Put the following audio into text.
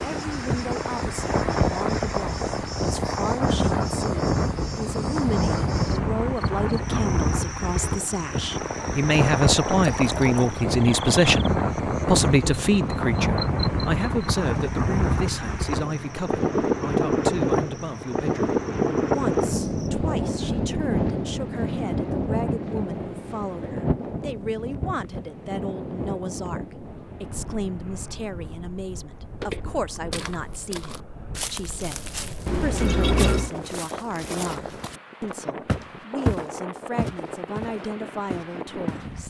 Every window opposite along the block, as far as she could see, was illuminated with a row of lighted candles across the sash. He may have a supply of these green orchids in his possession, possibly to feed the creature. I have observed that the room of this house is ivy-covered, right up to and above your bedroom. Once, twice, she turned and shook her head at the ragged woman who followed her. "They really wanted it, that old Noah's Ark," exclaimed Miss Terry in amazement. "Of course I would not see him," she said, pursing her lips into a hard line. Tinsel, wheels, and fragments of unidentifiable toys.